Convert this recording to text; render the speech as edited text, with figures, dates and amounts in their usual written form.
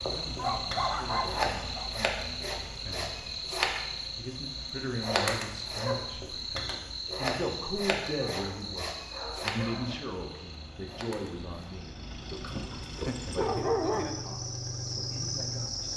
You get rid of him and he felt cool dead where he was. And he made sure, okay, that joy was on me.